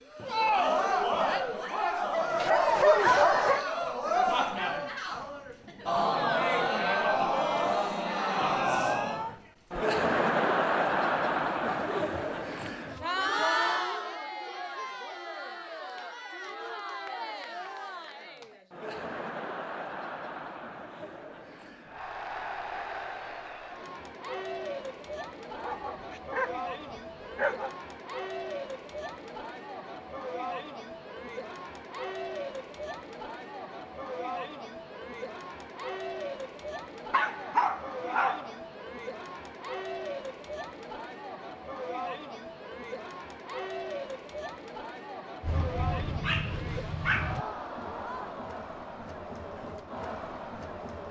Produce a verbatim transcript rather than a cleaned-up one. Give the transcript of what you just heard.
(no speech)